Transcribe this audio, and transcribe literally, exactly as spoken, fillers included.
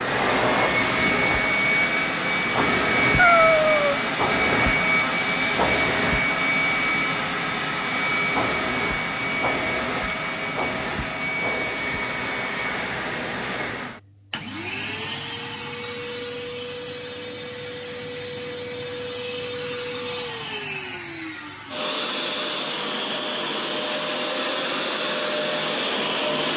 (no speech)